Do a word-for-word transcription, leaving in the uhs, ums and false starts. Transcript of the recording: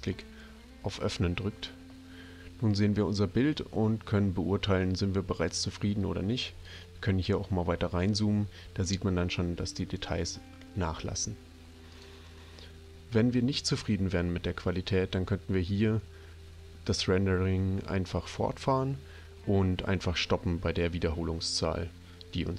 Klick auf Öffnen drückt. Nun sehen wir unser Bild und können beurteilen, sind wir bereits zufrieden oder nicht. Wir können hier auch mal weiter reinzoomen, da sieht man dann schon, dass die Details nachlassen. Wenn wir nicht zufrieden wären mit der Qualität, dann könnten wir hier das Rendering einfach fortfahren und einfach stoppen bei der Wiederholungszahl, die uns